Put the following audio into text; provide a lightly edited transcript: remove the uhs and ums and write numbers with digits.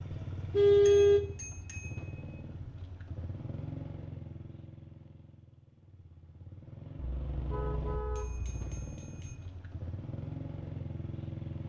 (no speech)